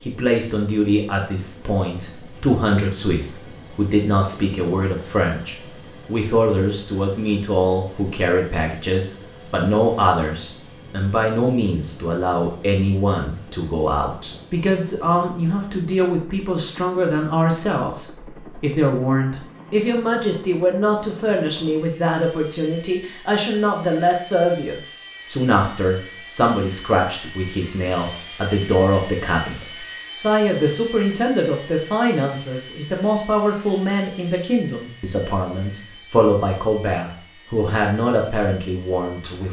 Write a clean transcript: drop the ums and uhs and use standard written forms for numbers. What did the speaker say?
He placed on duty at this point 200 Swiss, who did not speak a word of French, with orders to admit all who carried packages, but no others, and by no means to allow anyone to go out. Because you have to deal with people stronger than ourselves, if they are warned. If your majesty were not to furnish me with that opportunity, I should not the less serve you. Soon after, somebody scratched with his nail at the door of the cabinet. Sire, the superintendent of the finances is the most powerful man in the kingdom. His apartments, followed by Colbert, who had not apparently warmed with